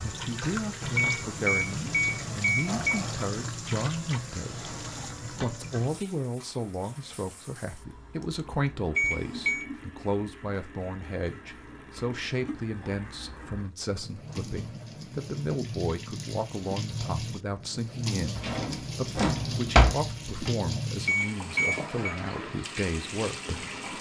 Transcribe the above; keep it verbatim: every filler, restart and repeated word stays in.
She thereafter for Garriman, and he encouraged John Winters. What's all the world so long as folks are happy? It was a quaint old place, enclosed by a thorn hedge, so shapely and dense from incessant clipping that the mill boy could walk along the top without sinking in, a feat which he often performed as a means of filling out his day's work.